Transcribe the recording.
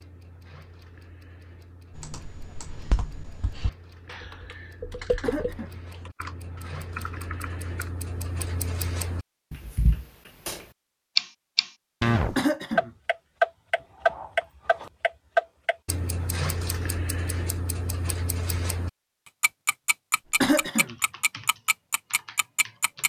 (no speech)